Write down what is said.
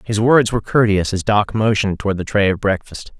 His words were courteous as Doc motioned toward the tray of breakfast.